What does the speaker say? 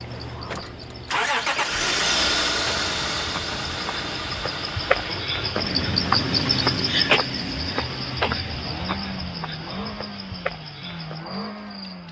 (no speech)